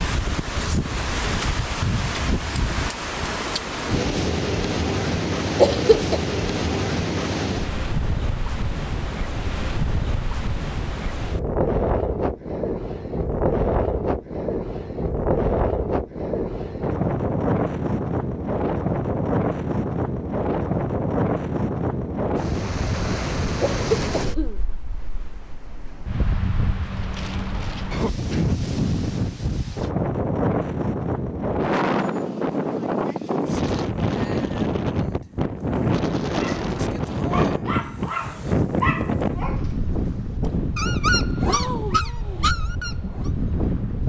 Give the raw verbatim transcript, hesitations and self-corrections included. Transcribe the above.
(no speech)